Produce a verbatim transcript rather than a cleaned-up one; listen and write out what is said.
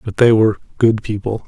but they were good people.